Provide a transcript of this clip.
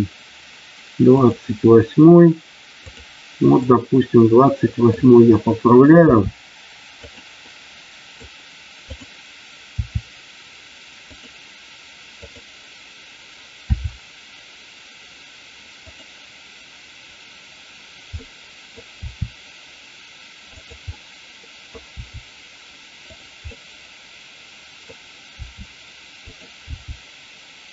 28. Вот, допустим, 28 я поправляю.